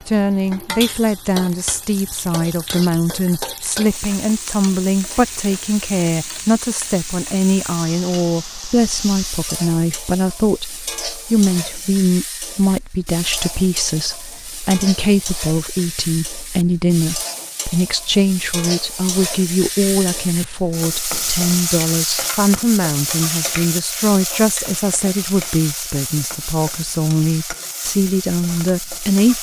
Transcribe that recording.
Turning, they fled down the steep side of the mountain, slipping and tumbling, but taking care not to step on any iron ore. Bless my pocket knife, but I thought you meant we might be dashed to pieces and incapable of eating any dinner. In exchange for it, I will give you all I can afford, $10. Phantom Mountain has been destroyed just as I said it would be, spoke Mr. Parker solemnly. Seal it under an